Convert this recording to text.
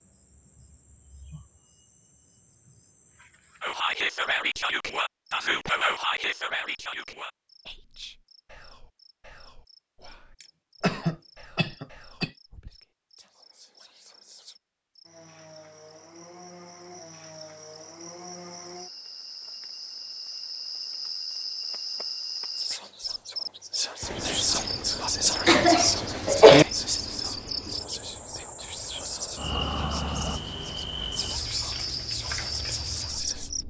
(no speech)